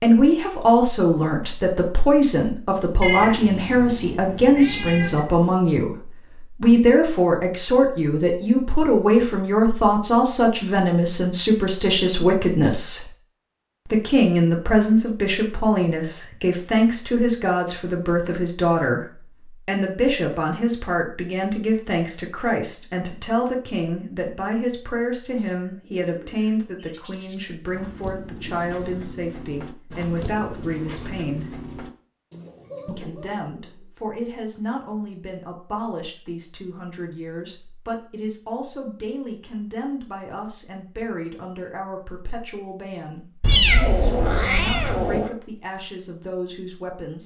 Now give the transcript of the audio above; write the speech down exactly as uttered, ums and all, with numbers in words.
And we have also learnt that the poison of the Pelagian heresy again springs up among you. We therefore exhort you that you put away from your thoughts all such venomous and superstitious wickedness." The king, in the presence of Bishop Paulinus, gave thanks to his gods for the birth of his daughter, and the bishop, on his part, began to give thanks to Christ, and to tell the king that by his prayers to him he had obtained that the queen should bring forth the child in safety, and without grievous pain. Condemned, for it has not only been abolished these two hundred years, but it is also daily condemned by us and buried under our perpetual ban. And we exhort you not to rake up the ashes of those whose weapons